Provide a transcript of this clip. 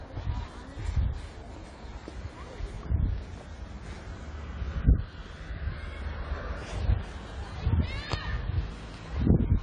(no speech)